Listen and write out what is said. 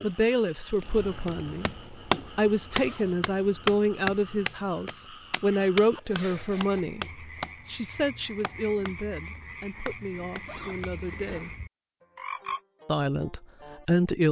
The bailiffs were put upon me. I was taken as I was going out of his house when I wrote to her for money. She said she was ill in bed and put me off to another day. Silent and ill.